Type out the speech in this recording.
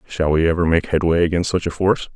Shall we ever make headway against such a force?